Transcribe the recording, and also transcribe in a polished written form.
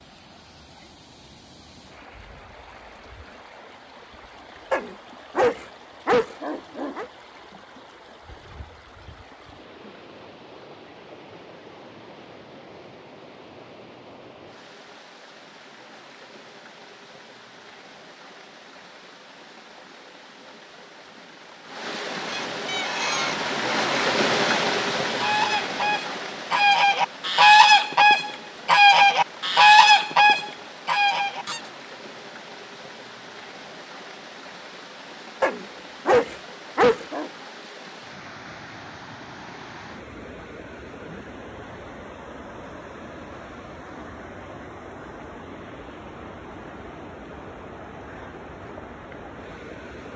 (no speech)